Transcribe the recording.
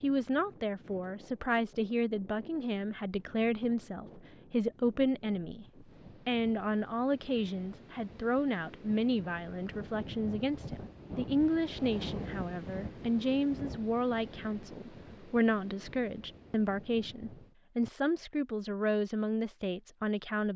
He was not, therefore, surprised to hear that Buckingham had declared himself his open enemy, and on all occasions had thrown out many violent reflections against him. The English nation, however, and James's warlike council were not discouraged by this embarkation, and some scruples arose among the States on account of